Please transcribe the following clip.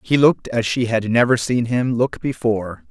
He looked as she had never seen him look before.